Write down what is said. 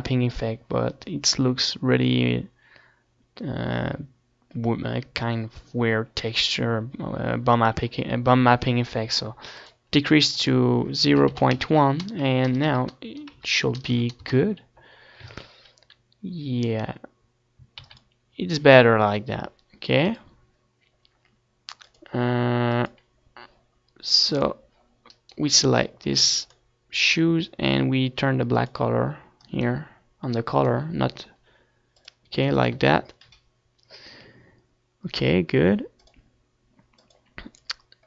mapping effect, but it looks really kind of weird texture, bump mapping effect. So decrease to 0.1 and now it should be good. Yeah, it's better like that. Okay, so we select this shoes and we turn the black color here on the color, not okay, like that. Okay, good.